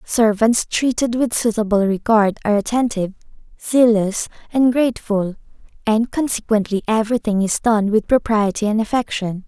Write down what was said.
Servants treated with suitable regard are attentive, zealous, and grateful, and consequently everything is done with propriety and affection.